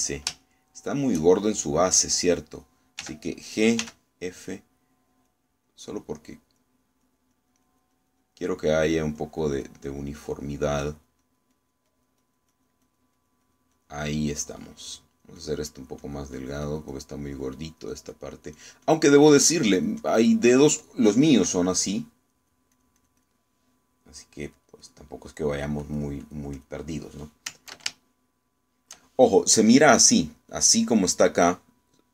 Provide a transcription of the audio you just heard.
C. Está muy gordo en su base, ¿cierto? Así que G, F, solo porque quiero que haya un poco de uniformidad. Ahí estamos. Vamos a hacer esto un poco más delgado porque está muy gordito esta parte. Aunque debo decirle, hay dedos, los míos son así. Así que pues tampoco es que vayamos muy perdidos, ¿no? Ojo, se mira así como está acá.